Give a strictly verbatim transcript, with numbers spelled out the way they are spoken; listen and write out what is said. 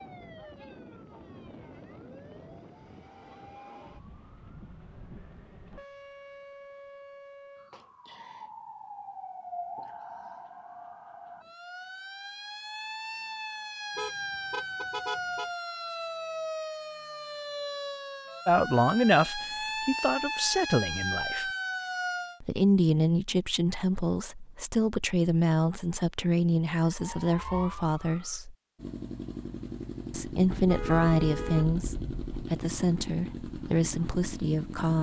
About long enough, he thought of settling in life. The Indian and Egyptian temples still betray the mounds and subterranean houses of their forefathers. This infinite variety of things. At the center, there is simplicity of cause.